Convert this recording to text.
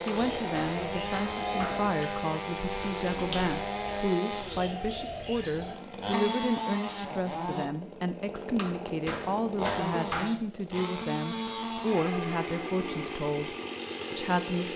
He went to them with a Franciscan friar called Le Petit Jacobin, who, by the bishop's order, delivered an earnest address to them, and excommunicated all those who had anything to do with them or who had their fortunes told, which had these